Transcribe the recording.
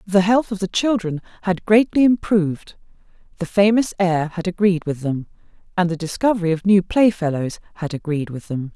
The health of the children had greatly improved. The famous heir had agreed with them, and the discovery of new playfellows had agreed with them.